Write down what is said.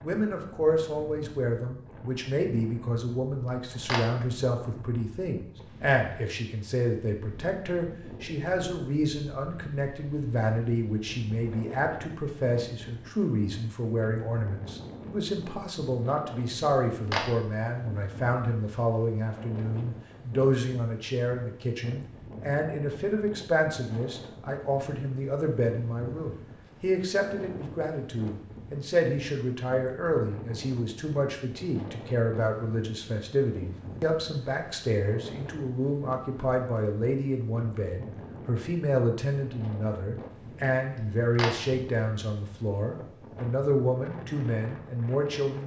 Women, of course, always wear them, which may be because a woman likes to surround herself with pretty things, and if she can say that they protect her, she has a reason unconnected with vanity which she may be apt to profess is her true reason for wearing ornaments. It was impossible not to be sorry for the poor man when I found him the following afternoon dozing on a chair in the kitchen, and in a fit of expansiveness I offered him the other bed in my room. He accepted it with gratitude and said he should retire early as he was too much fatigued to care about religious festivities. Up some back stairs into a room occupied by a lady in one bed, her female attendant in another, and in various shakedowns on the floor, another woman, two men, and more children